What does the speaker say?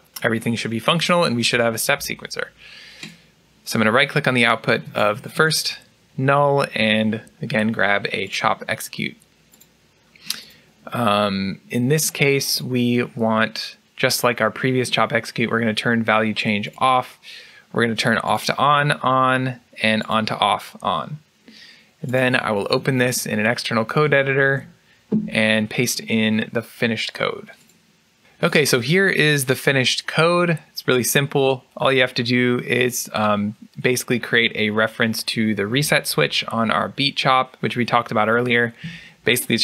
everything should be functional and we should have a step sequencer. So I'm going to right click on the output of the first null and again grab a chop execute. In this case, we want, just like our previous chop execute, we're going to turn value change off. We're going to turn off to on, and on to off, on. And then I will open this in an external code editor and paste in the finished code. Okay, so here is the finished code. It's really simple. All you have to do is basically create a reference to the reset switch on our beat chop, which we talked about earlier. Basically,